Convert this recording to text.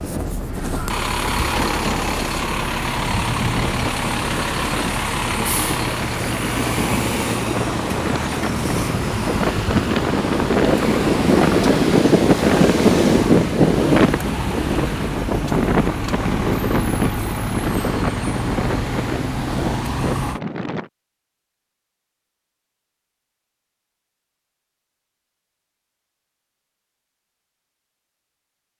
(no speech)